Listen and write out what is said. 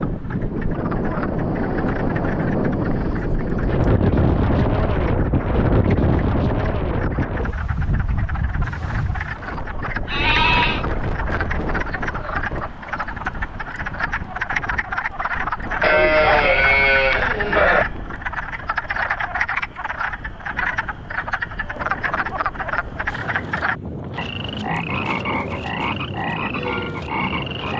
(no speech)